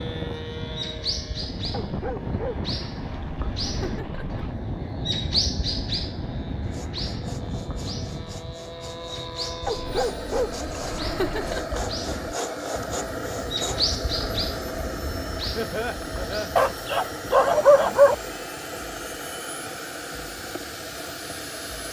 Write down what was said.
(no speech)